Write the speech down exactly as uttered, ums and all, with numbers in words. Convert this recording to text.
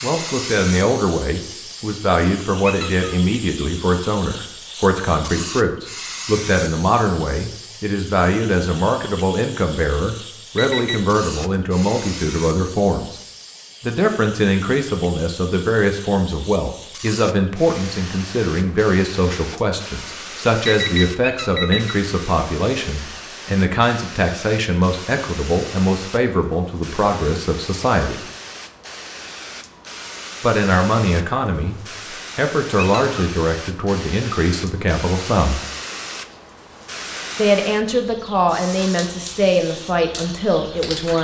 Wealth looked at in the older way was valued for what it did immediately for its owner, for its concrete fruits. Looked at in the modern way, it is valued as a marketable income bearer, readily convertible into a multitude of other forms. The difference in increasableness of the various forms of wealth is of importance in considering various social questions, such as the effects of an increase of population and the kinds of taxation most equitable and most favorable to the progress of society. But in our money economy, efforts are largely directed toward the increase of the capital sum. They had answered the call, and they meant to stay in the fight until it was won.